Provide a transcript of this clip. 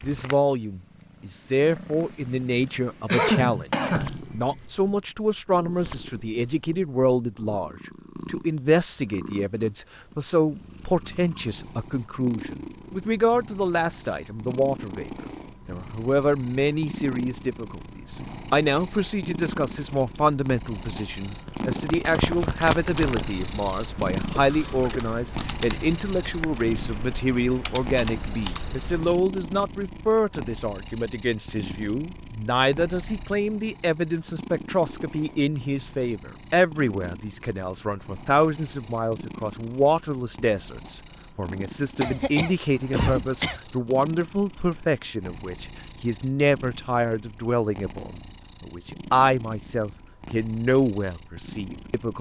This volume is therefore in the nature of a challenge, not so much to astronomers as to the educated world at large, to investigate the evidence for so portentous a conclusion. With regard to the last item, the water vapor, there are, however, many serious difficulties. I now proceed to discuss his more fundamental position as to the actual habitability of Mars by a highly organized and intellectual race of material organic beings. Mr. Lowell does not refer to this argument against his view, neither does he claim the evidence of spectroscopy in his favor. Everywhere these canals run for thousands of miles across waterless deserts, forming a system and indicating a purpose the wonderful perfection of which he is never tired of dwelling upon, but which I myself can nowhere perceive.